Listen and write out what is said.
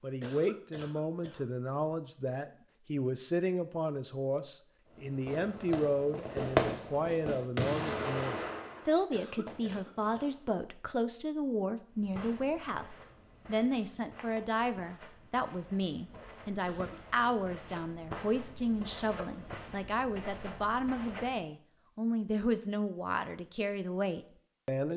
but he waked in a moment to the knowledge that he was sitting upon his horse in the empty road and in the quiet of an August morning. Sylvia could see her father's boat close to the wharf near the warehouse. Then they sent for a diver. That was me, and I worked hours down there, hoisting and shoveling, like I was at the bottom of the bay, only there was no water to carry the weight.